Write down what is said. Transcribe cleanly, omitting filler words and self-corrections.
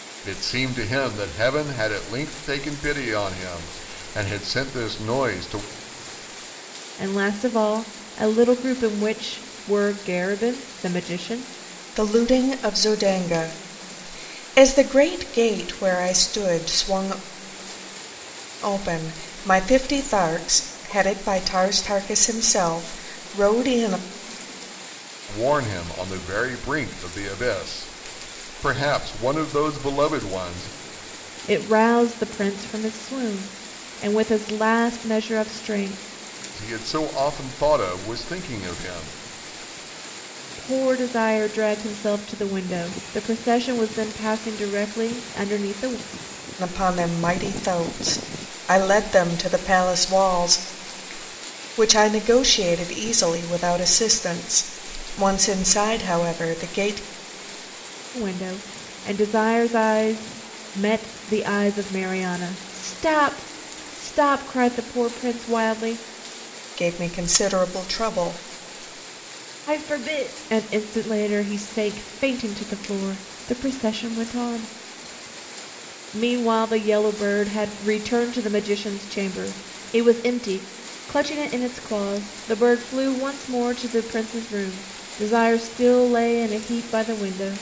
It seemed to him that heaven had at length taken pity on him, and had sent this noise to... And last of all, a little group in which were Garabin, the magician, the looting of Zodanga. As the great gate where I stood swung open, my 50 Tharks, headed by Tars Tarkas himself, rode in, warn him on the very brink of the abyss. Perhaps one of those beloved ones. It roused the prince from his swoon, and with his last measure of strength, he had so often thought of, was thinking of him. Poor Desire dragged himself to the window. The procession was then passing directly underneath the window. Upon them mighty thoughts, I led them to the palace walls, which I negotiated easily without assistance. Once inside, however, the gate window, and Desire's eyes met the eyes of Mariana. "Stop! Stop!" cried the poor prince wildly. Gave me considerable trouble. "I forbid!" An instant later he sank fainting to the floor. The procession went on. Meanwhile the yellow bird had returned to the magician's chamber. It was empty. Clutching it in its claws, the bird flew once more to the prince's room. Desire still lay in a heap by the window.